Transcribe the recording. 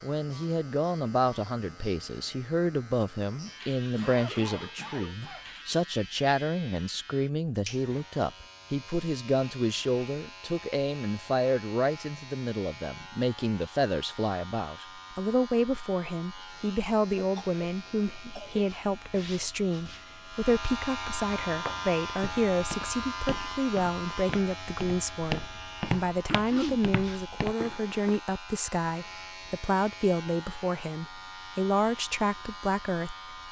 When he had gone about 100 paces, he heard above him, in the branches of a tree, such a chattering and screaming that he looked up. He put his gun to his shoulder, took aim, and fired right into the middle of them, making the feathers fly about. A little way before him he beheld the old woman whom he had helped over the stream. With her peacock beside her, our hero succeeded perfectly well in breaking up the greensward, and by the time that the moon was a quarter of her journey up the sky, the ploughed field lay before him, a large tract of black earth,